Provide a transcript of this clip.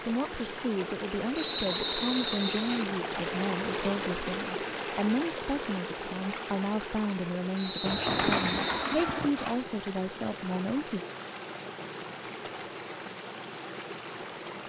From what proceeds, it will be understood that palms were in general use with men as well as with women, and many specimens of palms are now found in the remains of ancient tombs. Take heed also to thyself, mine own people.